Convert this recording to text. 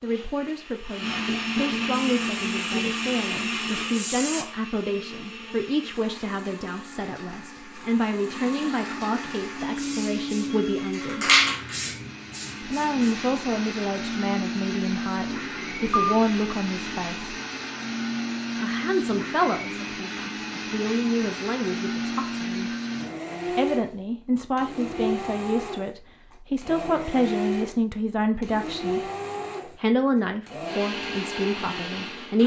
The reporter's proposal, so strongly seconded by the sailor, received general approbation, for each wished to have their doubts set at rest, and by returning by Claw Cape the explorations would be ended. Malin was also a middle-aged man of medium height, with a worn look on his face. "A handsome fellow," said Peter, "if we only knew his language we could talk to him." Evidently, in spite of his being so used to it, he still felt pleasure in listening to his own production. "Handle a knife, fork, and spoon properly, and